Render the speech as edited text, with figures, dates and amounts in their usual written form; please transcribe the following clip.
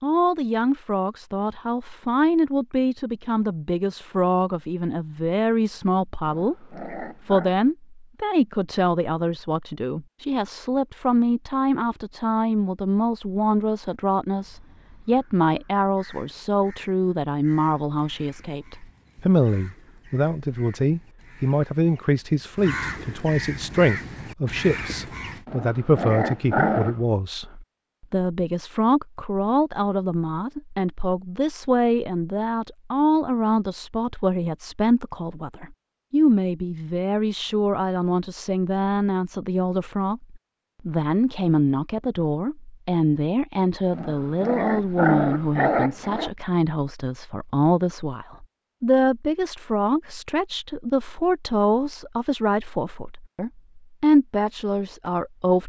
All the young Frogs thought how fine it would be to become the biggest Frog of even a very small puddle, for then they could tell the others what to do. She has slipped from me time after time with the most wondrous adroitness, yet my arrows were so true that I marvel how she escaped. Similarly, without difficulty, he might have increased his fleet to twice its strength of ships, but that he preferred to keep it what it was. The biggest Frog crawled out of the mud and poked this way and that all around the spot where he had spent the cold weather. "You may be very sure I don't want to sing then," answered the older Frog. Then came a knock at the door, and there entered the little old woman who had been such a kind hostess for all this while. The biggest Frog stretched the 4 toes of his right forefoot, and bachelors are over